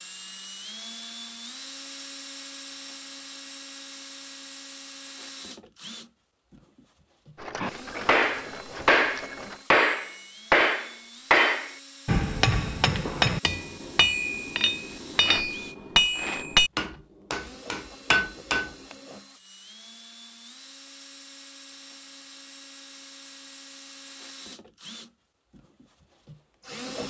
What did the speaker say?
(no speech)